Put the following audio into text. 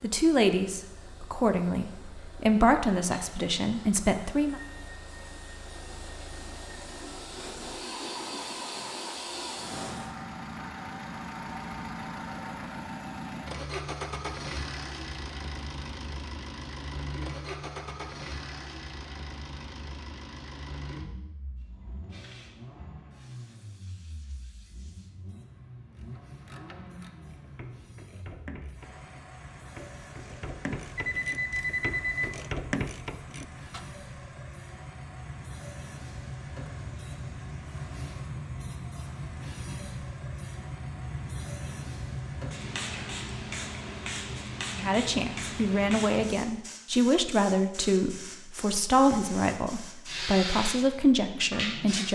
The two ladies, accordingly, embarked on this expedition and spent 3 months. Had a chance, he ran away again. She wished rather to forestall his arrival by a process of conjecture and to